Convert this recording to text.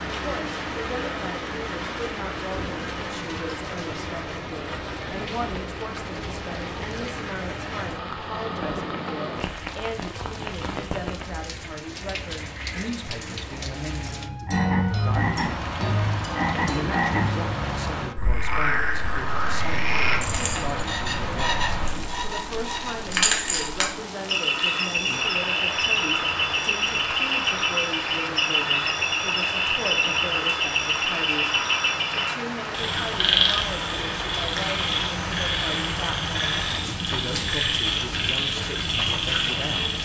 Sure. The Democratic leaders could not welcome an issue that is unexpected and wanting to force them to spend endless amount of time apologizing for it and cleaning the Democratic Party's record. The newspapers began anything and diatribe. The amount of exotic secret correspondence proved the same, just larger people's lives. For the first time in history, representatives of many political parties seemed to plead the worries ridden voters for the support of their respective parties. The two major parties acknowledged the issue by writing it into their party platforms. Mr. Trudeau's property was one stick he protected out.